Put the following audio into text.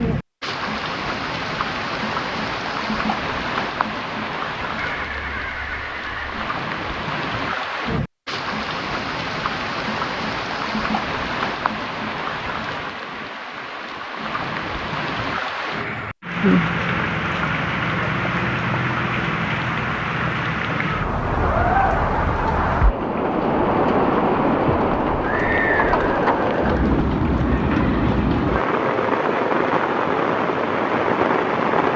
(no speech)